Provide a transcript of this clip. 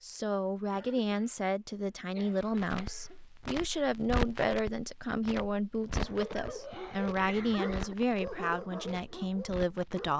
So Raggedy Ann said to the tiny little mouse, "You should have known better than to come here when Boots is with us." And Raggedy Ann was very proud when Jeanette came to live with the doll.